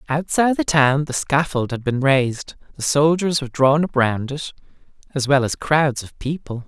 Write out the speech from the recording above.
Outside the town, the scaffold had been raised. The soldiers were drawn up round it, as well as crowds of people.